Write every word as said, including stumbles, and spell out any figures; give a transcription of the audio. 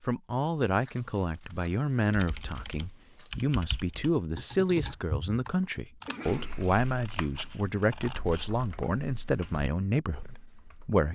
From all that I can collect by your manner of talking, you must be two of the silliest girls in the country. Both why my views were directed towards Longbourn instead of my own neighborhood, where